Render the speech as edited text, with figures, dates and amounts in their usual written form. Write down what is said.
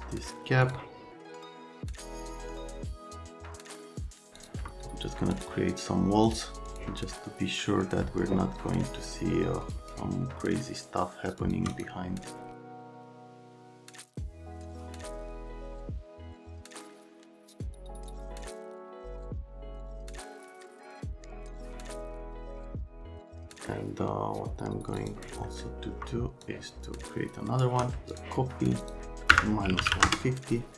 this cap. I'm just gonna create some walls just to be sure that we're not going to see some crazy stuff happening behind. And what I'm going also to do is to create another one, the copy -150.